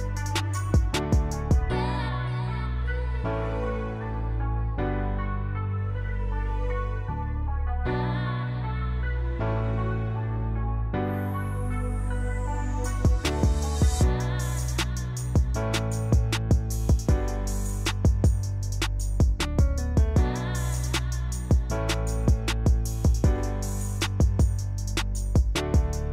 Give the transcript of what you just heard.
(no speech)